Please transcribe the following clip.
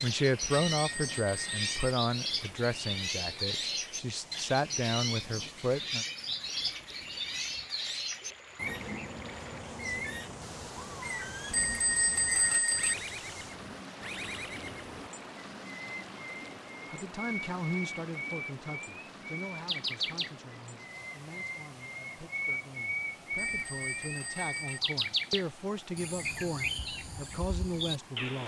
When she had thrown off her dress and put on a dressing jacket, she sat down with her foot At the time Calhoun started for Kentucky, General Halleck was concentrating his immense army at Pittsburgh, Maine, preparatory to an attack on Corinth. They are forced to give up Corinth, if cause in the West will be lost.